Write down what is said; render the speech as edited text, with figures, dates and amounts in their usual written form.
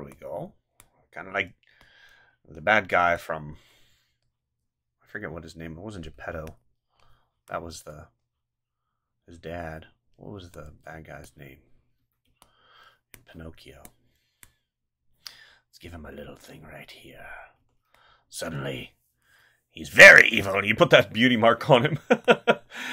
There we go. Kind of like the bad guy from, I forget what his name, it wasn't Geppetto. That was his dad. What was the bad guy's name? Pinocchio. Let's give him a little thing right here. Suddenly, he's very evil. You put that beauty mark on him.